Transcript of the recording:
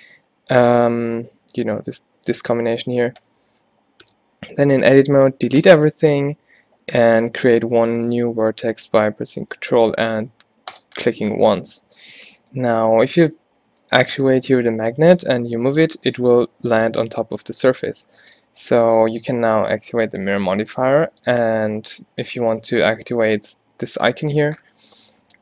you know, this combination here. Then in edit mode, delete everything and create one new vertex by pressing Ctrl and clicking once. Now if you actuate here the magnet and you move it, it will land on top of the surface. So you can now activate the mirror modifier, and if you want to activate this icon here,